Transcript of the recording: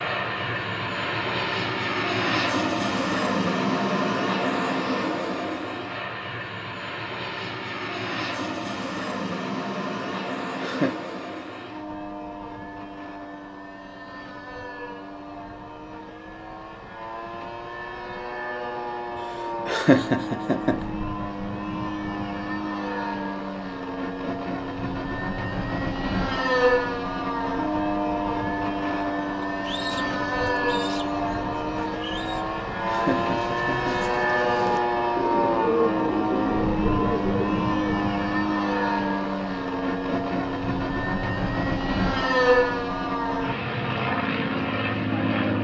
(no speech)